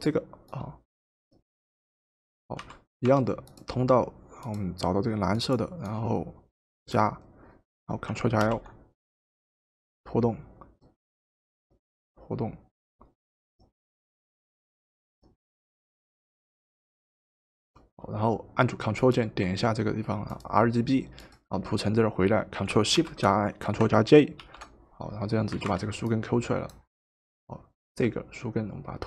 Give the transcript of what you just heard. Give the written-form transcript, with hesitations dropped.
这个一样的通道，然后我们找到这个蓝色的，然后加，然后 Ctrl 加 L， 拖动，然后按住 Ctrl 键点一下这个地方RGB， 然后图层这儿回来 Ctrl Shift 加 I，Ctrl 加 J， 好，然后这样子就把这个树根抠出来了。这个树根我们把它